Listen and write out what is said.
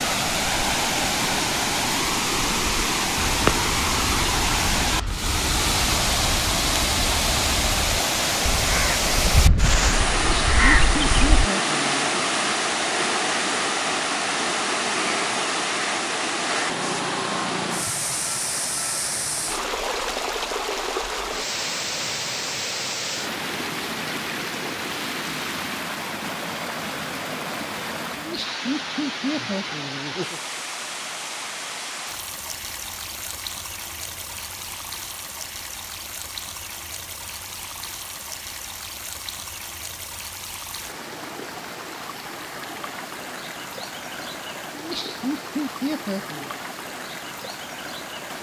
(no speech)